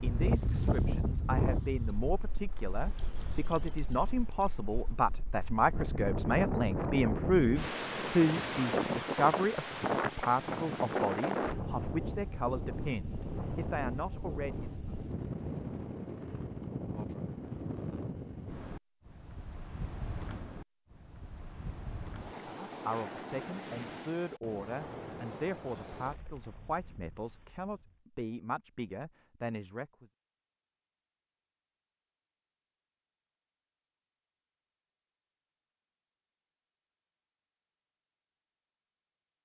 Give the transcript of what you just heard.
In these descriptions I have been the more particular because it is not impossible but that microscopes may at length be improved to the discovery of particles of bodies of which their colours depend, if they are not already in some... are of the second and third order, and therefore the particles of white metals cannot be much bigger than is requisite.